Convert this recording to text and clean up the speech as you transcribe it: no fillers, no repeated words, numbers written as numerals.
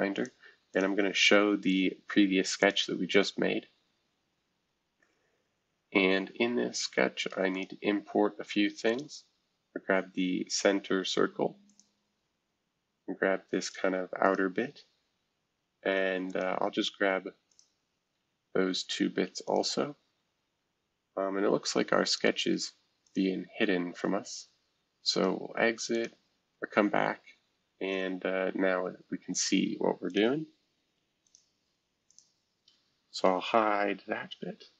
Finder, and I'm going to show the previous sketch that we just made. And in this sketch, I need to import a few things. I'll grab the center circle, and grab this kind of outer bit, and I'll just grab those 2 bits also. And it looks like our sketch is being hidden from us. So we'll exit or come back, and now we can see what we're doing. So I'll hide that bit.